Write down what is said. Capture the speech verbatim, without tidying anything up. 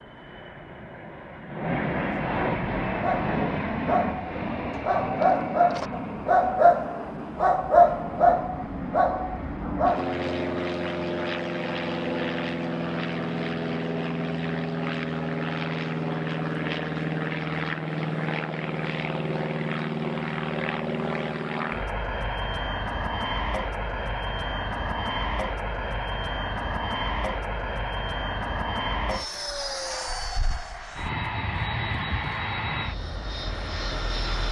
(no speech)